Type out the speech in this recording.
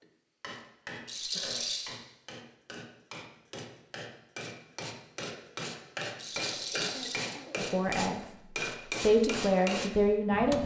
4x. They declare that their united